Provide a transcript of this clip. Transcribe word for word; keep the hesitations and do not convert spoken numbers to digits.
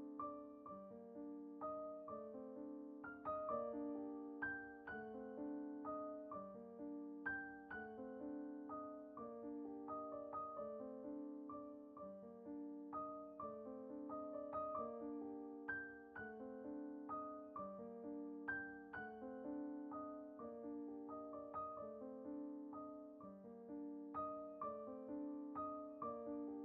(no speech)